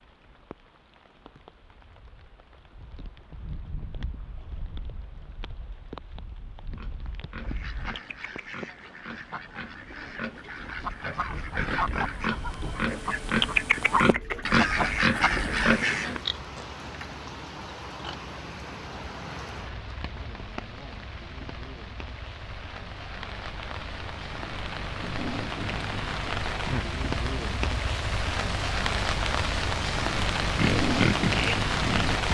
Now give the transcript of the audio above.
(no speech)